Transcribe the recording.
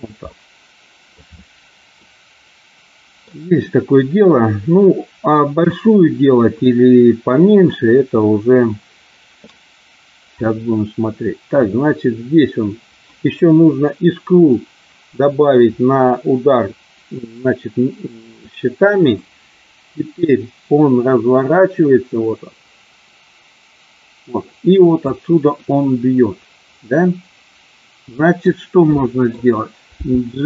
Вот так. Есть такое дело. Ну, а большую делать или поменьше, это уже сейчас будем смотреть. Так, значит, здесь он еще нужно искру добавить на удар, значит, щитами. Теперь он разворачивается вот так. Вот, и вот отсюда он бьет. Да? Значит, что можно сделать?